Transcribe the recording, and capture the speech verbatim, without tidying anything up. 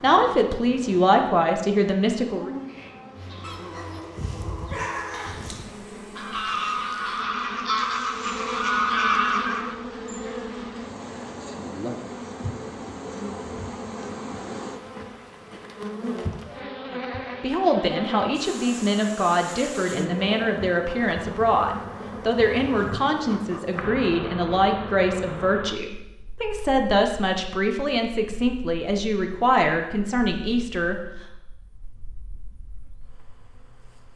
Now if it please you likewise to hear the mystical Behold then how each of these men of God differed in the manner of their appearance abroad, though their inward consciences agreed in the like grace of virtue. Having said thus much briefly and succinctly as you require concerning Easter,